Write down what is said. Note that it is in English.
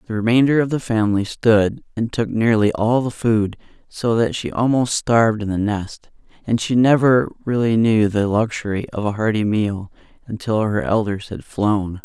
The remainder of the family stood and took nearly all the food, so that she almost starved in the nest, and she never really knew the luxury of a hearty meal until her elders had flown.